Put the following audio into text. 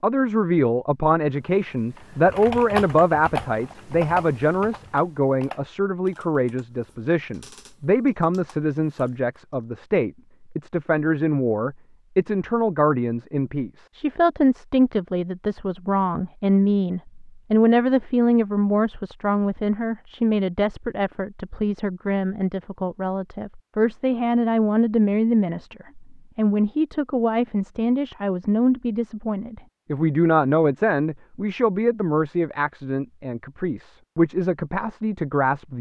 Others reveal, upon education, that over and above appetites, they have a generous, outgoing, assertively courageous disposition. They become the citizen subjects of the state, its defenders in war, its internal guardians in peace. She felt instinctively that this was wrong and mean, and whenever the feeling of remorse was strong within her, she made a desperate effort to please her grim and difficult relative. First they had it I wanted to marry the minister, and when he took a wife in Standish, I was known to be disappointed. If we do not know its end, we shall be at the mercy of accident and caprice, which is a capacity to grasp the